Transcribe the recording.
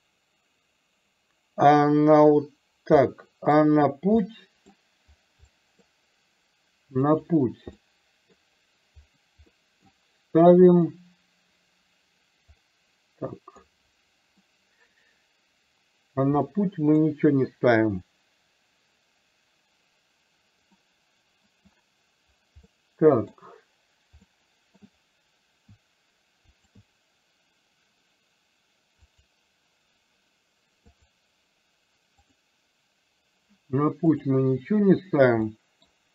А на путь ставим так. А на путь мы ничего не ставим. Так. На путь мы ничего не ставим.